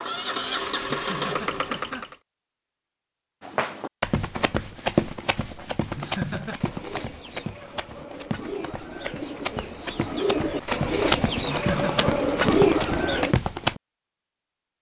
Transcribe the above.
(no speech)